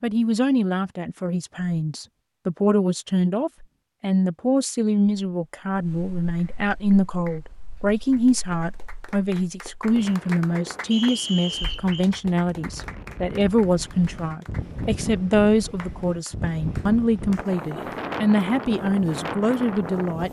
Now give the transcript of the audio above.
But he was only laughed at for his pains. The porter was turned off, and the poor silly miserable cardinal remained out in the cold, breaking his heart over his exclusion from the most tedious mess of conventionalities that ever was contrived, except those of the court of Spain, finally completed, and the happy owners gloated with delight